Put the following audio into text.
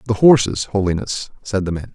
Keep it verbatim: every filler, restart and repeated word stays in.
"The horses, Holiness," said the men.